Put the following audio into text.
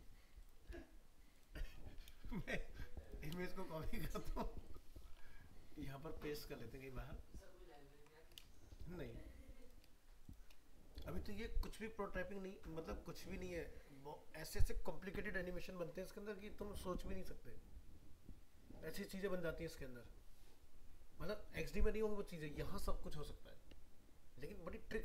मैं इमेज को कॉपी करता हूँ, यहाँ पर पेस्ट कर लेते हैं कहीं बाहर। नहीं अभी तो ये कुछ भी प्रोटोटाइपिंग नहीं, मतलब कुछ भी नहीं है। ऐसे ऐसे कॉम्प्लिकेटेड एनिमेशन बनते हैं इसके अंदर कि तुम सोच भी नहीं सकते, ऐसी चीज़ें बन जाती हैं इसके अंदर। मतलब XD में नहीं होंगी वो चीज़ें, यहाँ सब कुछ हो सकता है, लेकिन बड़ी ट्रिक